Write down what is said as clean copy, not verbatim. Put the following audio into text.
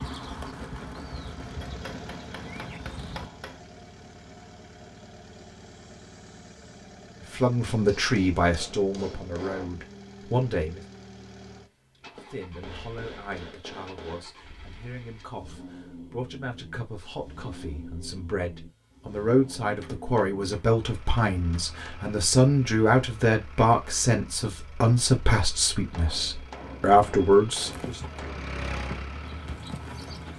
Flung from the tree by a storm upon the road. One day, thin and hollow-eyed the child was, and hearing him cough, brought him out a cup of hot coffee and some bread. On the roadside of the quarry was a belt of pines, and the sun drew out of their bark scents of unsurpassed sweetness. Afterwards,